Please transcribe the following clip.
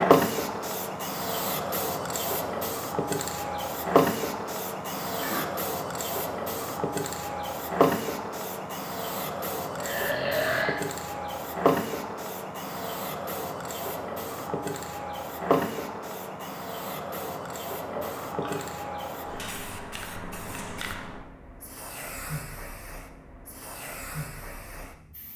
(no speech)